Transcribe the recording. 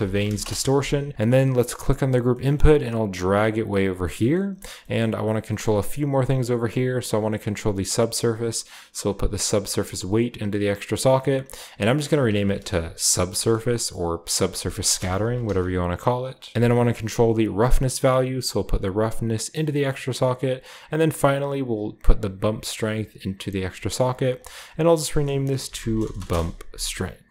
to Vane's distortion. And then let's click on the group input and I'll drag it way over here. And I want to control a few more things over here. So I want to control the subsurface. So we'll put the subsurface weight into the extra socket. And I'm just going to rename it to subsurface or subsurface scattering, whatever you want to call it. And then I want to control the roughness value. So we'll put the roughness into the extra socket. And then finally, we'll put the bump strength into the extra socket. And I'll just rename this to bump strength.